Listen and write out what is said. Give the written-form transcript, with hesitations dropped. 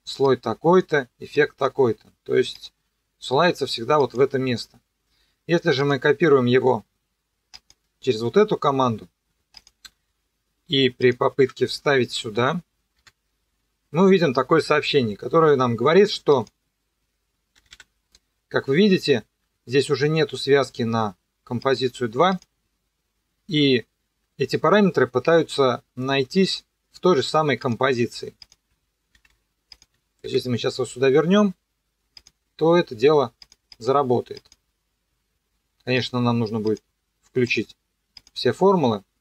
слой такой-то, эффект такой-то. То есть ссылается всегда вот в это место. Если же мы копируем его через вот эту команду и при попытке вставить сюда, мы увидим такое сообщение, которое нам говорит, что, как вы видите, здесь уже нету связки на композицию 2, и эти параметры пытаются найтись в той же самой композиции. То есть, если мы сейчас его сюда вернем, то это дело заработает. Конечно, нам нужно будет включить все формулы,